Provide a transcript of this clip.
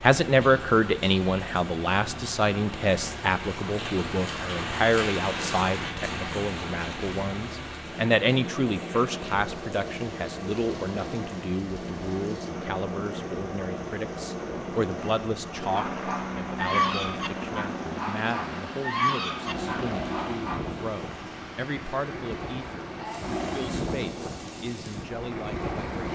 Has it never occurred to anyone how the last deciding tests applicable to a book are entirely outside of technical and grammatical ones, and that any truly first-class production has little or nothing to do with the rules and calibers of ordinary critics, or the bloodless chalk of Alicorn's fiction after matter, and the whole universe is swimming to and fro. Every particle of ether which fills space is in jelly-like vibration.